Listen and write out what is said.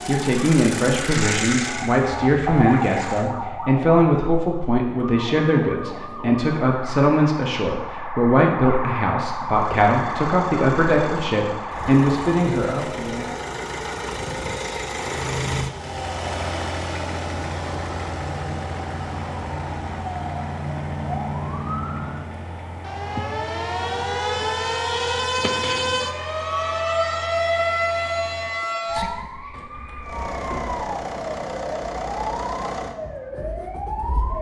You're taking in fresh provisions, whites steered from Madagascar, and fell in with Hopeful Point where they shared their goods, and took up settlements ashore, where White built a house, bought cattle, took off the upper deck of ship, and was fitting her up.